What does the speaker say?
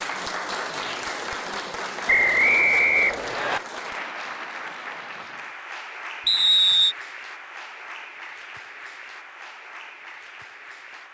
(no speech)